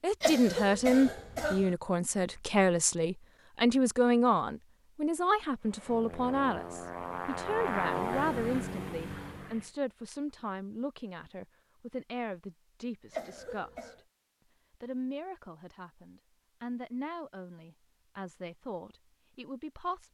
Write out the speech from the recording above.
It didn't hurt him, the unicorn said carelessly, and he was going on, when his eye happened to fall upon Alice. He turned round rather instantly, and stood for some time looking at her with an air of the deepest disgust. That a miracle had happened, and that now only, as they thought, it would be possible